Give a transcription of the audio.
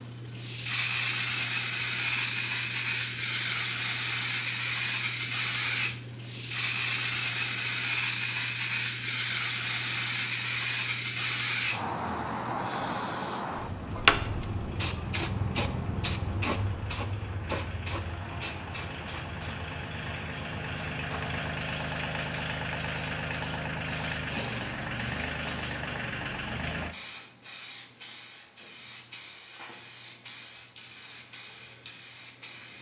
(no speech)